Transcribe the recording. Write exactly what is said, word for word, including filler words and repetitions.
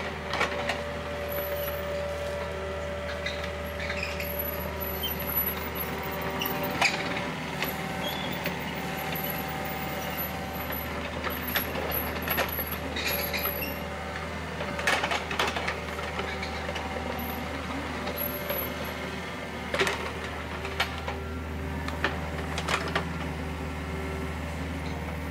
(no speech)